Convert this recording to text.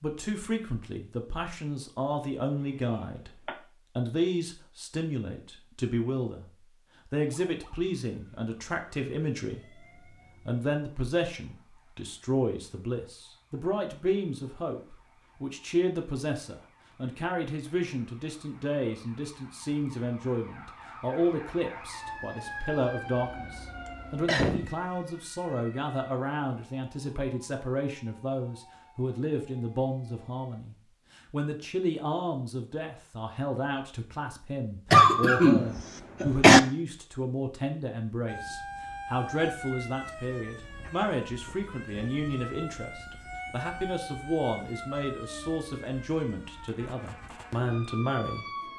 But too frequently the passions are the only guide, and these stimulate to bewilder. They exhibit pleasing and attractive imagery, and then the possession destroys the bliss. The bright beams of hope, which cheered the possessor and carried his vision to distant days and distant scenes of enjoyment, are all eclipsed by this pillar of darkness. And when heavy clouds of sorrow gather around the anticipated separation of those who had lived in the bonds of harmony, when the chilly arms of death are held out to clasp him or her who had been used to a more tender embrace, how dreadful is that period! Marriage is frequently an union of interest. The happiness of one is made a source of enjoyment to the other. Man to marry